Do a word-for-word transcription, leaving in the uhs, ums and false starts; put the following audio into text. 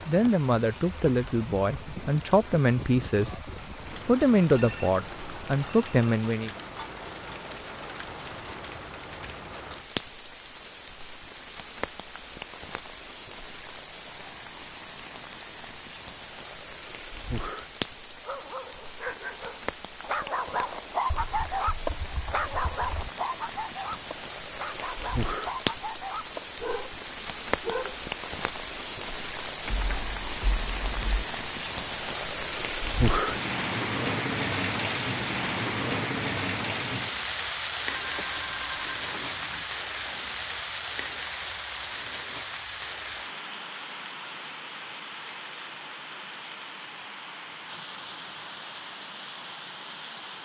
Then the mother took the little boy and chopped him in pieces, put him into the pot, and cooked him in vinegar.